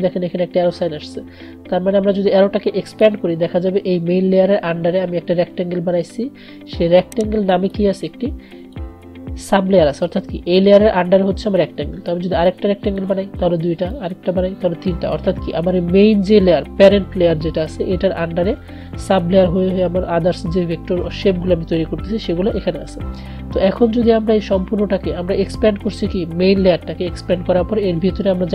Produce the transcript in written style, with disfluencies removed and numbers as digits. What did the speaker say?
দেখেন এখানে একটা অ্যারো সাইন আসছে, তার মানে আমরা যদি অ্যারোটাকে এক্সপ্যান্ড করি দেখা যাবে এই মেইন লেয়ারের আন্ডারে আমি একটা রেক্ট্যাঙ্গেল বানাইছি, সেই রেক্ট্যাঙ্গেল নামে কি আছে একটি সাব লেয়ার আছে, অর্থাৎ কি এই লেয়ারের আন্ডারে হচ্ছে আমার রেক্ট্যাঙ্গেল। তো আমি যদি আরেকটা রেক্ট্যাঙ্গেল বানাই তাহলে 2টা, আরেকটা বানাই তাহলে 3টা, অর্থাৎ কি আমার মেইন যে লেয়ার প্যারেন্ট লেয়ার যেটা আছে এটার আন্ডারে সাব লেয়ার হয়ে আমার আদার্স যে ভেক্টর শেপগুলো আমি তৈরি করতেছি সেগুলো এখানে আছে। তো এখন যদি আমরা এই সম্পূর্ণটাকে আমরা এক্সপ্যান্ড করছি কি মেইন লেয়ারটাকে এক্সপ্যান্ড করার পর এর ভিতরে আমরা